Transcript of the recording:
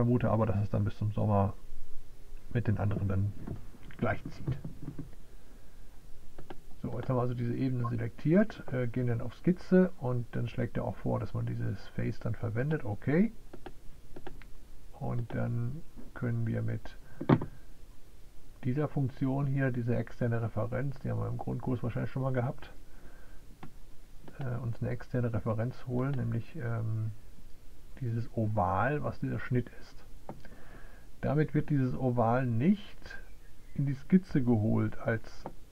vermute aber, dass es dann bis zum Sommer mit den anderen dann gleichzieht. So, jetzt haben wir also diese Ebene selektiert, gehen dann auf Skizze und dann schlägt er auch vor, dass man dieses Face dann verwendet. Okay. Und dann können wir mit dieser Funktion hier, diese externe Referenz, die haben wir im Grundkurs wahrscheinlich schon mal gehabt, uns eine externe Referenz holen, nämlich dieses Oval, was dieser Schnitt ist. Damit wird dieses Oval nicht in die Skizze geholt als